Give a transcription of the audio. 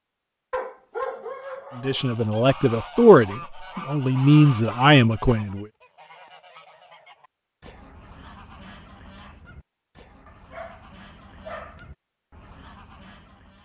The condition of an elective authority only means that I am acquainted with.